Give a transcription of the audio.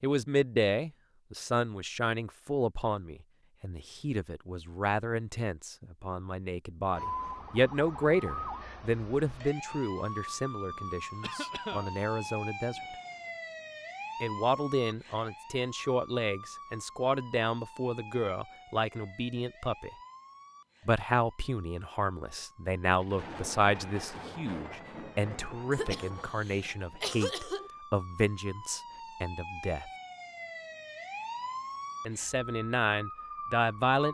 It was midday, the sun was shining full upon me, and the heat of it was rather intense upon my naked body, yet no greater than would have been true under similar conditions on an Arizona desert. It waddled in on its 10 short legs and squatted down before the girl like an obedient puppy. But how puny and harmless they now looked beside this huge and terrific incarnation of hate, of vengeance, and of death. And 79 die violent